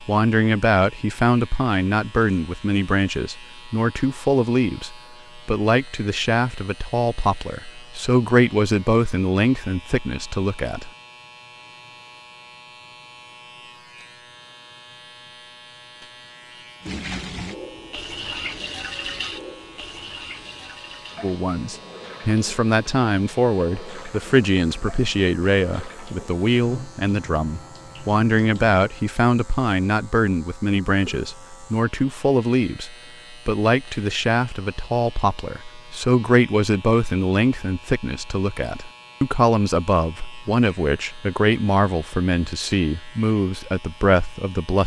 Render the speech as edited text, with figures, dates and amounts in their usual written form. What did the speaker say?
Wandering about, he found a pine not burdened with many branches, nor too full of leaves, but like to the shaft of a tall poplar. So great was it both in length and thickness to look at. Ones. Hence from that time forward, the Phrygians propitiate Rhea with the wheel and the drum. Wandering about, he found a pine not burdened with many branches, nor too full of leaves, but like to the shaft of a tall poplar. So great was it both in length and thickness to look at. 2 columns above, one of which, a great marvel for men to see, moves at the breath of the blessed